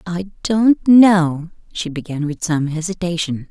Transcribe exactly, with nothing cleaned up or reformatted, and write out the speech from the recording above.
"I don't know," she began with some hesitation.